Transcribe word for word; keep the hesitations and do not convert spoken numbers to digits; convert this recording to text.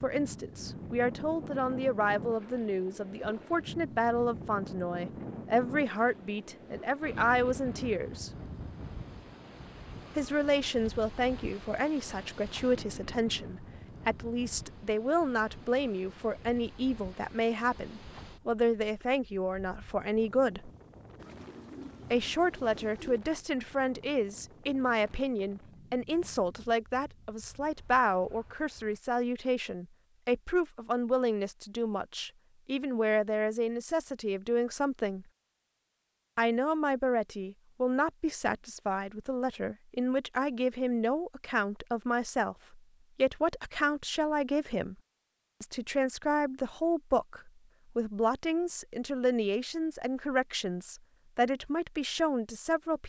For instance, we are told that on the arrival of the news of the unfortunate battle of Fontenoy, every heart beat and every eye was in tears. His relations will thank you for any such gratuitous attention; at least they will not blame you for any evil that may happen, whether they thank you or not for any good. A short letter to a distant friend is, in my opinion, an insult like that of a slight bow or cursory salutation, a proof of unwillingness to do much, even where there is a necessity of doing something. I know my Baretti will not be satisfied with a letter in which I give him no account of myself. Yet what account shall I give him? To transcribe the whole book, with blottings, interlineations, and corrections, that it might be shown to several